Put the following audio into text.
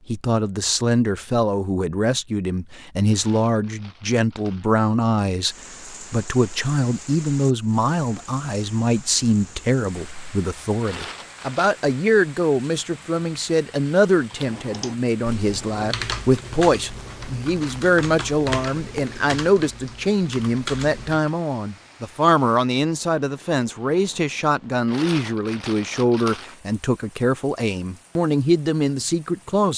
He thought of the slender fellow who had rescued him and his large, gentle brown eyes. But to a child, even those mild eyes might seem terrible with authority. About a year ago, Mr. Fleming said another attempt had been made on his life with poison. He was very much alarmed, and I noticed a change in him from that time on. The farmer on the inside of the fence raised his shotgun leisurely to his shoulder and took a careful aim. Morning hid them in the secret closet.